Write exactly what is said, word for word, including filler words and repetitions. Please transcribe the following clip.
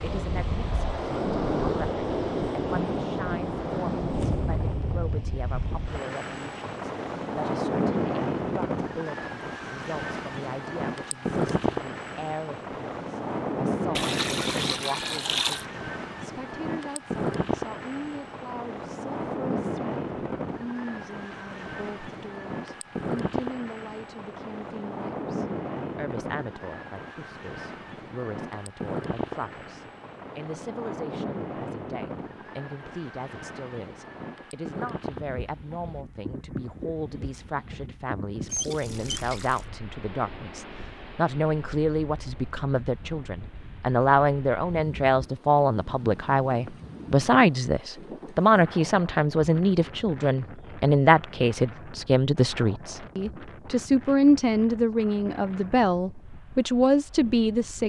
It is a magnificent political record, and one which shines more from the splendid probity of our popular revolutions, that a certain incorruptibility results from the idea which exists in the air of things, as salt in the waters of ocean. Spectators outside saw only a cloud of sulphurous smoke oozing out of both doors and dimming the light of the canopy lamps. Urbis amator like Fuscus, Rurus amator like Flaccus. In the civilization of the present day, incomplete as it still is, it is not a very abnormal thing to behold these fractured families pouring themselves out into the darkness, not knowing clearly what has become of their children, and allowing their own entrails to fall on the public highway. Besides this, the monarchy sometimes was in need of children, and in that case it skimmed the streets. To superintend the ringing of the bell, which was to be the signal